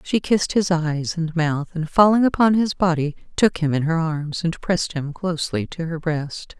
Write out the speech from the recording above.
She kissed his eyes and mouth, and falling upon his body, took him in her arms and pressed him closely to her breast.